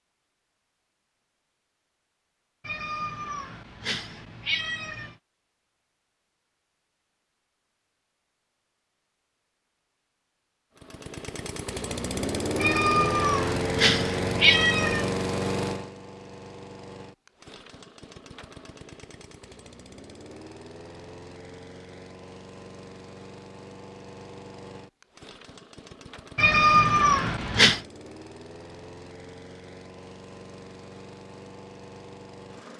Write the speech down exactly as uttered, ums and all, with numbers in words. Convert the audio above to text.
(no speech)